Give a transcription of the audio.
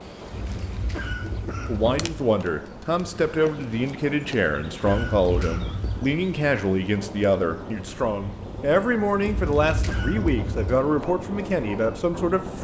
The widened wonder. Tom stepped over to the indicated chair and Strong followed him, leaning casually against the other. Strong. Every morning for the last 3 weeks, I've got a report from McKenny about some sort of